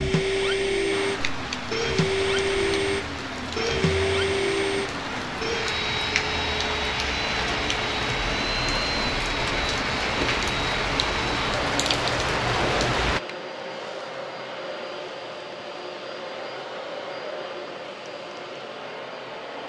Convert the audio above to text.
(no speech)